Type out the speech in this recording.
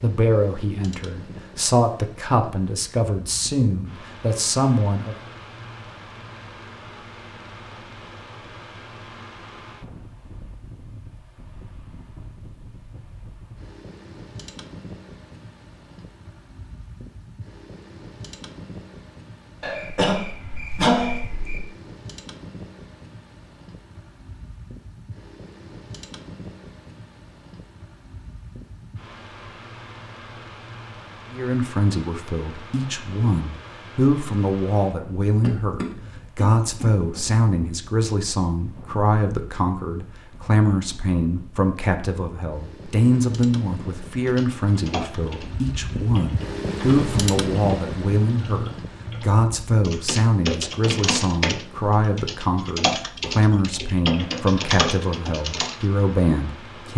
The barrow he entered, sought the cup, and discovered soon that someone and frenzy were filled, each one who from the wall that wailing heard, God's foe sounding his grisly song, cry of the conquered, clamorous pain from captive of hell. Danes of the north with fear and frenzy were filled, each one who from the wall that wailing heard, God's foe sounding his grisly song, cry of the conquered, clamorous pain from captive of hell. Hero band.